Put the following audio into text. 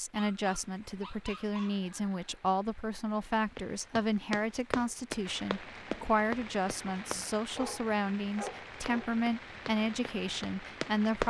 and adjustment to the particular needs in which all the personal factors of inherited constitution, acquired adjustments, social surroundings, temperament, and education, and the